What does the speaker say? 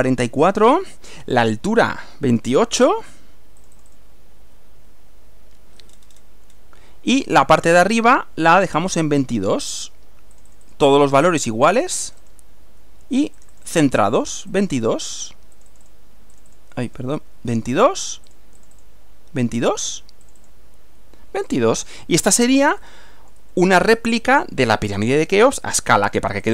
44, la altura 28 y la parte de arriba la dejamos en 22. Todos los valores iguales y centrados, 22. Ay, perdón, 22, 22, 22. Y esta sería una réplica de la pirámide de Keops a escala, que para que quede